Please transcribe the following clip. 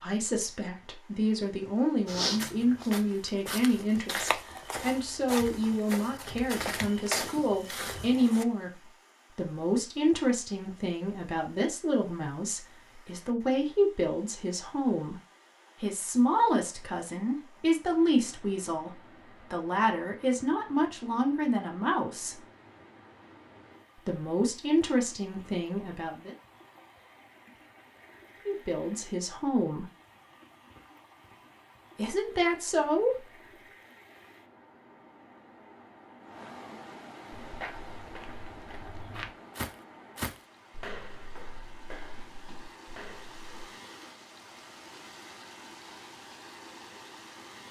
I suspect these are the only ones in whom you take any interest, and so you will not care to come to school anymore. The most interesting thing about this little mouse is the way he builds his home. His smallest cousin is the least weasel. The latter is not much longer than a mouse. The most interesting thing about this, he builds his home. Isn't that so?